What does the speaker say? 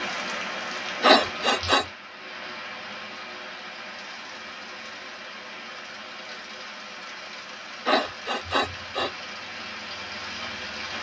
(no speech)